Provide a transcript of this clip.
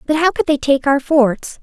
But how could they take our forts?